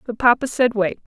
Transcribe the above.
But Papa said wait.